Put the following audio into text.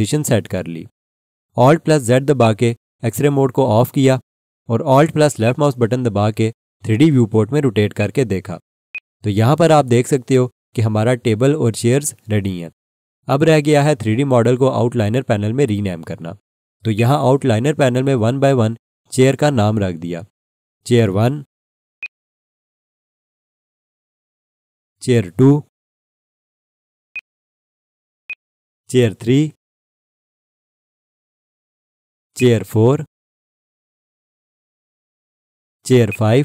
Position set कर ली। Alt+Z दबा के एक्सरे मोड को ऑफ किया और Alt+ लेफ्ट माउस बटन दबा के 3D व्यू पोर्ट में रोटेट करके देखा तो यहाँ पर आप देख सकते हो कि हमारा टेबल और चेयर्स रेडी हैं। अब रह गया है 3D मॉडल को आउटलाइनर पैनल में रीनेम करना। तो यहाँ आउटलाइनर पैनल में 1 by 1 चेयर का नाम रख दिया, chair 1, chair 2, chair 3, chair 4, chair 5